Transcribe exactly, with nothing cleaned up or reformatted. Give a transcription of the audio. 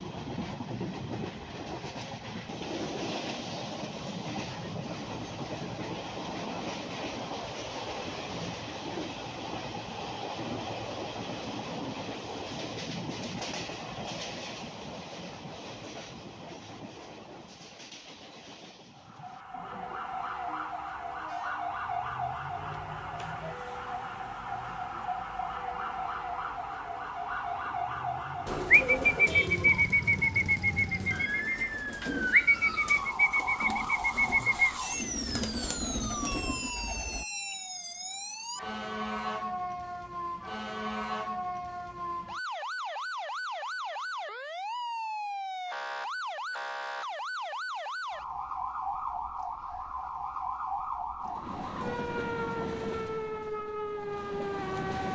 (no speech)